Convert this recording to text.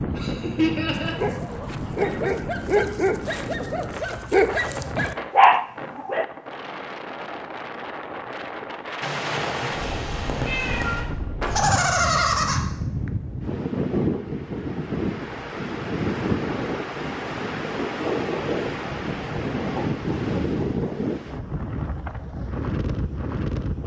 (no speech)